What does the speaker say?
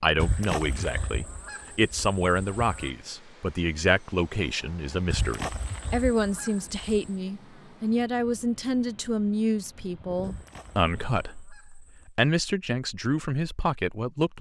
I don't know exactly. It's somewhere in the Rockies, but the exact location is a mystery. Everyone seems to hate me, and yet I was intended to amuse people. Uncut. And Mr. Jenks drew from his pocket what looked